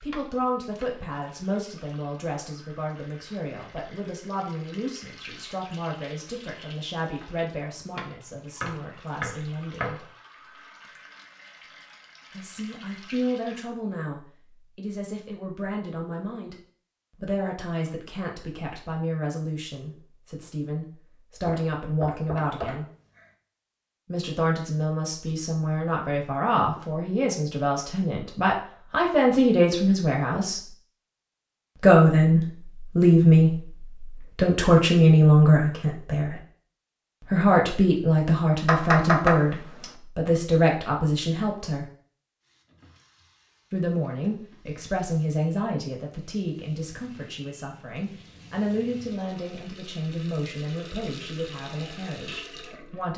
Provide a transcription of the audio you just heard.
People thronged the footpaths, most of them well-dressed as regarded the material, but with a slovenly looseness that struck Margaret as different from the shabby, threadbare smartness of a similar class in London. I feel their trouble now. It is as if it were branded on my mind. But there are ties that can't be kept by mere resolution, said Stephen, starting up and walking about again. Mr. Thornton's mill must be somewhere not very far off, for he is Mr. Bell's tenant, but I fancy he dates from his warehouse. Go, then. Leave me. Don't torture me any longer. I can't bear it. Her heart beat like the heart of a frightened bird, but this direct opposition helped her. Through the morning, expressing his anxiety at the fatigue and discomfort she was suffering, and alluded to landing and to the change of motion and repose she would have in a carriage, wanting